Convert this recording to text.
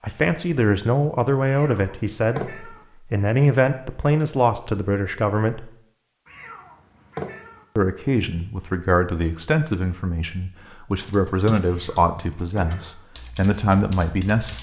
"I fancy there is no other way out of it," he said. "In any event the plane is lost to the British government." There are occasions with regard to the extensive information which the representatives ought to possess, and the time that might be necessary